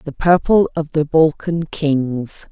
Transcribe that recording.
The Purple of the Balkan Kings.